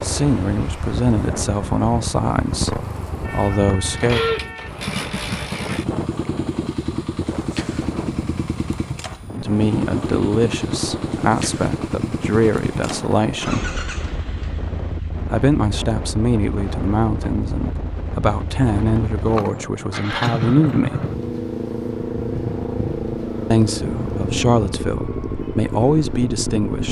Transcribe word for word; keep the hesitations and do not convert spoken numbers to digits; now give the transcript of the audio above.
Scenery which presented itself on all sides, although scary. To me, a delicious aspect of dreary desolation. I bent my steps immediately to the mountains, and about ten entered a gorge which was entirely new to me. Jiangsu of Charlottesville may always be distinguished